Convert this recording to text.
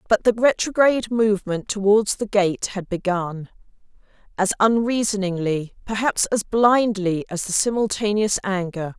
But the retrograde movement towards the gate had begun. As unreasoningly, perhaps as blindly as the simultaneous anger,